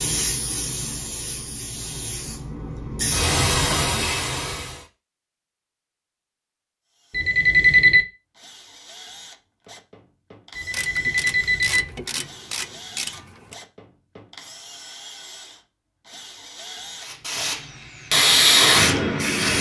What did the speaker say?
(no speech)